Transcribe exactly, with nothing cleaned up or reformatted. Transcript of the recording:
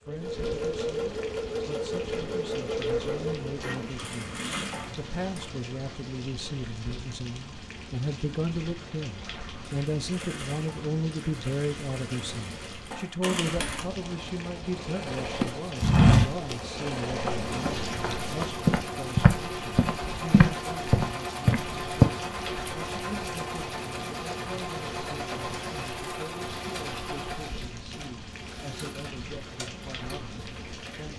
Friends of the person, but such a person has only made one between. The past was rapidly receding, it was in, and had begun to look thin, and as if it wanted only to be buried out of her sight. She told me that probably she might be better as she was, but I see no other